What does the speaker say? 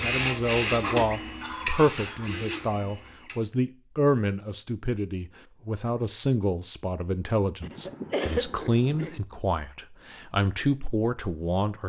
Mademoiselle Vaubois, perfect in her style, was the ermine of stupidity, without a single spot of intelligence. It is clean and quiet. I am too poor to want or